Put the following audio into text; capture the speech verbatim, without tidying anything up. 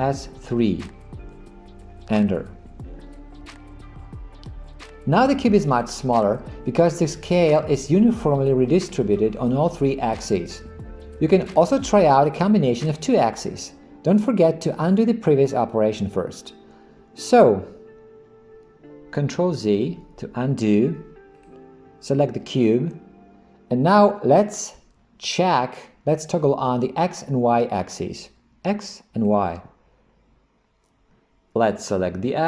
has three. Enter. Now the cube is much smaller because the scale is uniformly redistributed on all three axes. You can also try out a combination of two axes. Don't forget to undo the previous operation first. So, control Z to undo, select the cube, and now let's check, let's toggle on the X and Y axes. X and Y. Let's select the